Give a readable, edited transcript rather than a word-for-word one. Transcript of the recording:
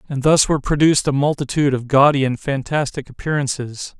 and thus were produced a multitude of gaudy and fantastic appearances.